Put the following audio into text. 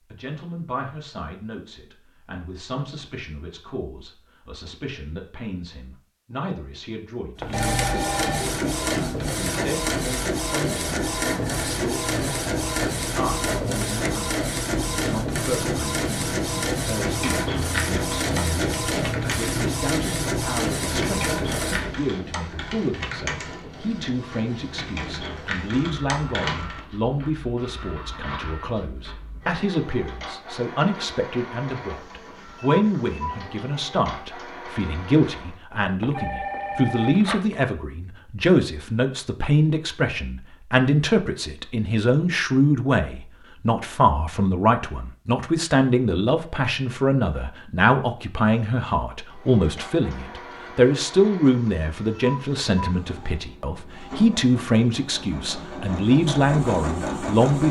A gentleman by her side notes it, and with some suspicion of its cause, a suspicion that pains him. Neither is he adroit. Weary to make a fool of himself, he too frames excuse and leaves Llangorren long before the sports come to a close. At his appearance, so unexpected and abrupt, Gwen Wynne had given a start, feeling guilty and looking in. Through the leaves of the evergreen, Joseph notes the pained expression and interprets it in his own shrewd way, not far from the right one. Notwithstanding the love-passion for another now occupying her heart, almost filling it, there is still room there for the gentle sentiment of pity. He too frames excuse and leaves Llangorren long before